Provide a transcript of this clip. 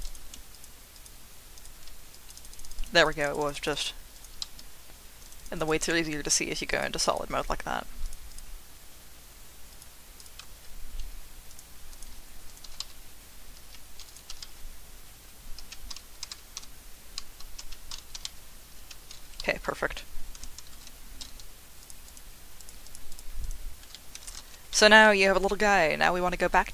There we go, it was just... And the weights are easier to see if you go into solid mode like that. Okay, perfect. So now you have a little guy, now we want to go back